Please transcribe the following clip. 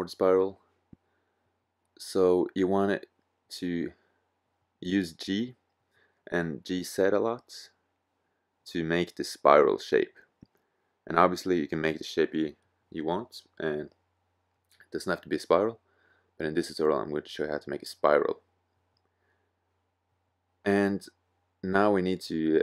spiral. So you want it to use G and GZ a lot to make the spiral shape. And obviously you can make the shape you want, and it doesn't have to be a spiral, but in this tutorial I'm going to show you how to make a spiral. And now we need to